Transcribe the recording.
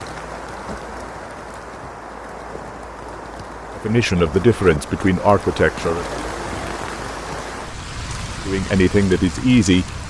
Definition of the difference between architecture and doing anything that is easy